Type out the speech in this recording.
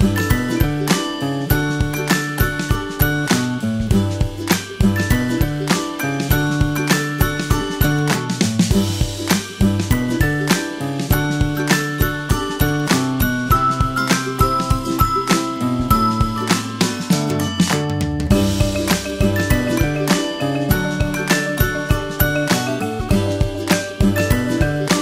(no speech)